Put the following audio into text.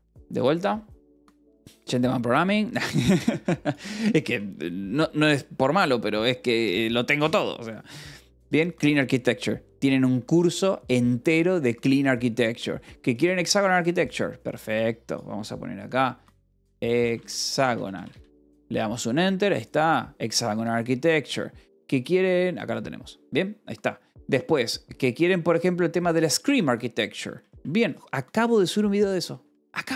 De vuelta. Gentleman Programming. Es que no es por malo, pero es que lo tengo todo. O sea. Bien, Clean Architecture. Tienen un curso entero de Clean Architecture. ¿Que quieren Hexagonal Architecture? Perfecto. Vamos a poner acá. Hexagonal. Le damos un Enter. Ahí está. Hexagonal Architecture. ¿Que quieren? Acá lo tenemos. Bien, ahí está. Después, que quieren, por ejemplo, el tema de la Scream Architecture. Bien, acabo de subir un video de eso.